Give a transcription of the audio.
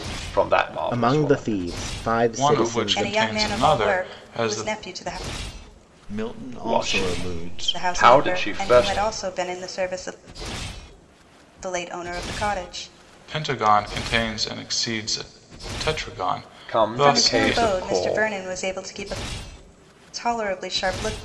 from that marvelous Among the thieves, 5 one citizens of which contains another, as the nephew to the house. Milton also alludes. How did she fetch? And who had also been in the service of the late owner of the cottage. Pentagon contains and exceeds a tetragon. From his abode, Mr. Vernon was able to keep a tolerably sharp look